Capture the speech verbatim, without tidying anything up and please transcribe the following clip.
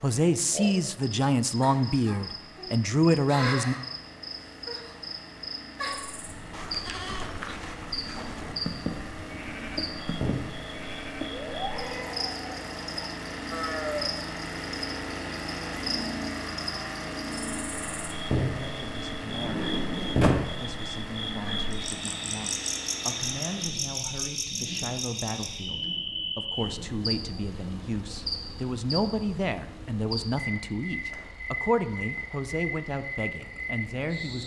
Jose seized the giant's long beard and drew it around his neck. Battlefield. Of course, too late to be of any use. There was nobody there, and there was nothing to eat. Accordingly, Jose went out begging, and there he was